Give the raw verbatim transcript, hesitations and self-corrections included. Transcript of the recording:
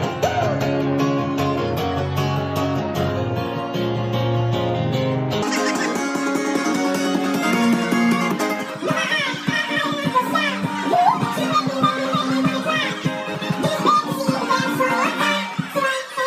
(no speech)